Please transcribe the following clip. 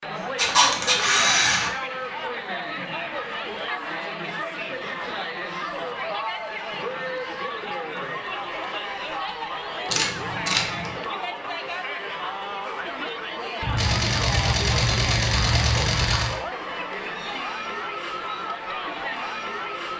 (no speech)